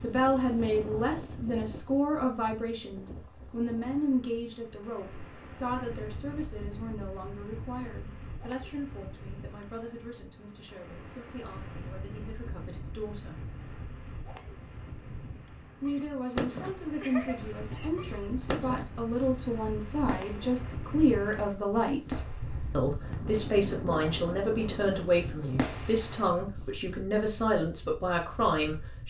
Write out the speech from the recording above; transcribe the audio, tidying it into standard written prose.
The bell had made less than a score of vibrations when the men engaged at the rope saw that their services were no longer required. A letter informed me that my brother had written to Mr. Sherwin, simply asking whether he had recovered his daughter. Rita was in front of the contiguous entrance, but a little to one side, just clear of the light. This face of mine shall never be turned away from you. This tongue, which you can never silence but by a crime,